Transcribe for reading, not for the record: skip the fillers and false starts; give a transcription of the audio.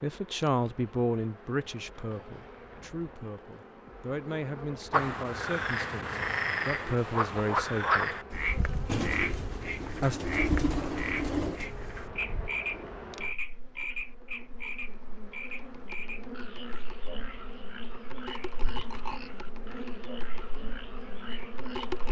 If a child be born in British purple, true purple, though it may have been stained by circumstance, that purple is very sacred.